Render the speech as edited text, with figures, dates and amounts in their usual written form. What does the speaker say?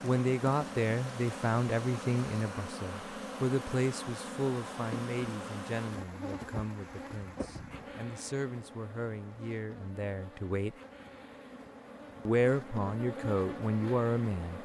When they got there, they found everything in a bustle, for the place was full of fine ladies and gentlemen who had come with the prince, and the servants were hurrying here and there to wait. Wear upon your coat when you are a man,